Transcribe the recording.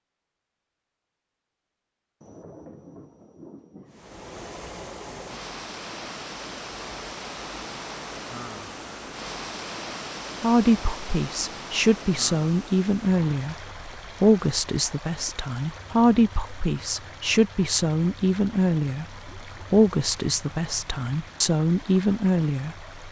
Hardy poppies should be sown even earlier. August is the best time. Hardy poppies should be sown even earlier. August is the best time. Sown even earlier.